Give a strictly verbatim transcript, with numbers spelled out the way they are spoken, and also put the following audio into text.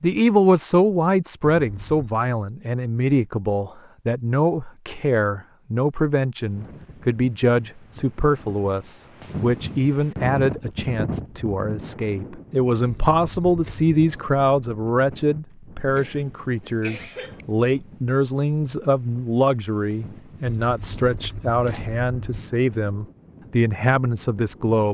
The evil was so widespreading, so violent and immedicable, that no care, no prevention could be judged superfluous, which even added a chance to our escape. It was impossible to see these crowds of wretched, perishing creatures, late nurslings of luxury, and not stretch out a hand to save them. The inhabitants of this globe